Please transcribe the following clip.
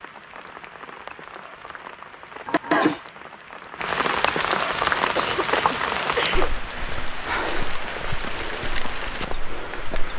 (no speech)